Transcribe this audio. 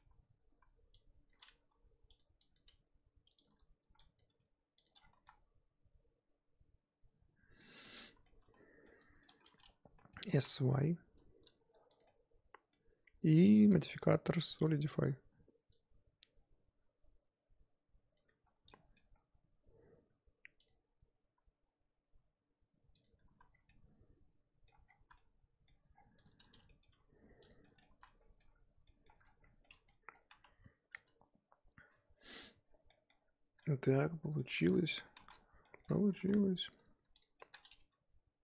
SY и модификатор Solidify. Так, получилось.